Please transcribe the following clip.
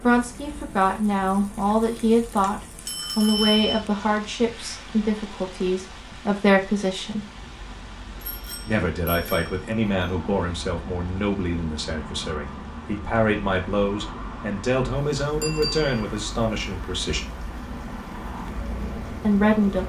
Vronsky forgot now all that he had thought on the way of the hardships and difficulties of their position. Never did I fight with any man who bore himself more nobly than this adversary. He parried my blows and dealt home his own in return with astonishing precision. And reddened